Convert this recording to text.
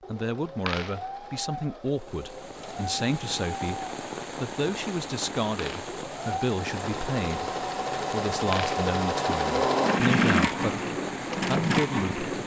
and there would, moreover, be something awkward in saying to Sophie that though she was discarded, her bill should be paid for this last and only time. No doubt, but that Guadeloupe